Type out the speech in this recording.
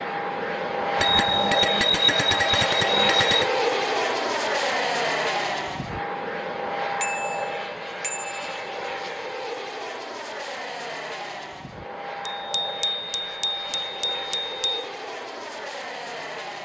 (no speech)